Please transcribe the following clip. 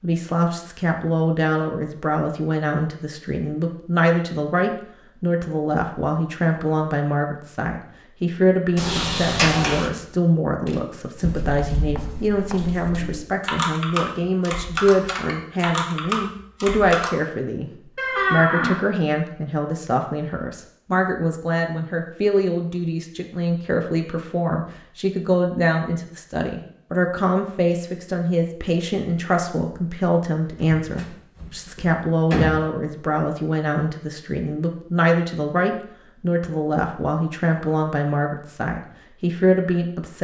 But he slouched his cap low down over his brow as he went out into the street and looked neither to the right nor to the left while he tramped along by Margaret's side. He feared a being upset by the words, still more the looks of sympathizing neighbors. "You don't seem to have much respect for him. You aren't getting much good for having him in. What do I care for thee?" Margaret took her hand and held it softly in hers. Margaret was glad when her filial duties gently and carefully performed, she could go down into the study. But her calm face fixed on his, patient and trustful, compelled him to answer. His cap low down over his brow as he went out into the street and looked neither to the right nor to the left while he tramped along by Margaret's side. He feared a being upset